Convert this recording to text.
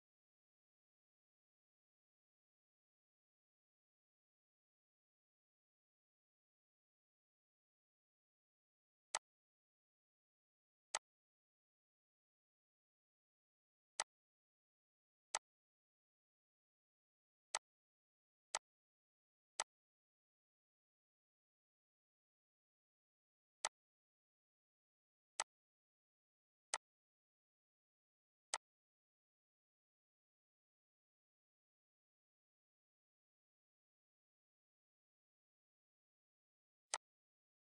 (no speech)